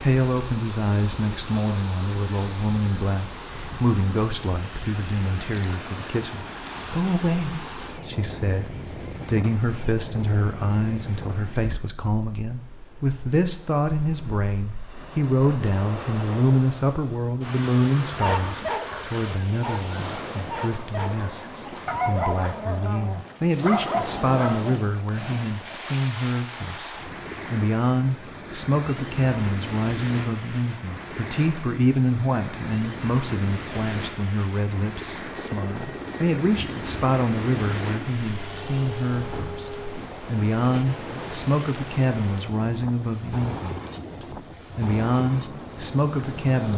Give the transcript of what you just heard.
Hale opened his eyes next morning on the little old woman in black, moving ghost-like through the dim interior to the kitchen. "Go away," she said, digging her fist into her eyes until her face was calm again. With this thought in his brain, he rode down from the luminous upper world of the moon and stars toward the netherworld of drifting mists and black ravine. They had reached the spot on the river where he had seen her first, and beyond, the smoke of the cabin was rising above the undergrowth. Her teeth were even and white, and most of them flashed when her red lips smiled. They had reached the spot on the river where he had seen her first, and beyond, the smoke of the cabin was rising above the undergrowth, and beyond, the smoke of the cabin